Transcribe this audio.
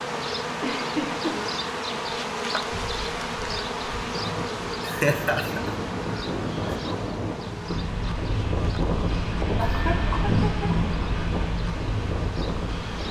(no speech)